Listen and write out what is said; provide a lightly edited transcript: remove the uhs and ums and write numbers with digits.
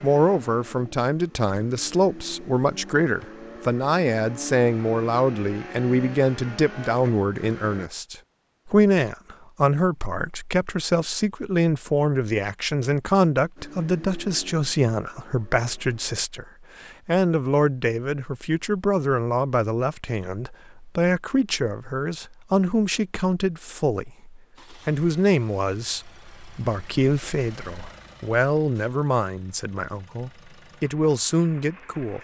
Moreover, from time to time the slopes were much greater. The naiad sang more loudly, and we began to dip downward in earnest. Queen Anne, on her part, kept herself secretly informed of the actions and conduct of the Duchess Josiana, her bastard sister, and of Lord David, her future brother-in-law by the left hand, by a creature of hers on whom she counted fully, and whose name was Barkilphedro. "Well, never mind," said my uncle. "It will soon get cool.